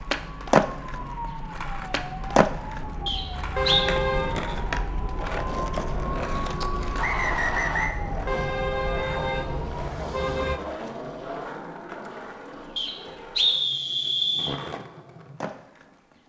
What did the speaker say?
(no speech)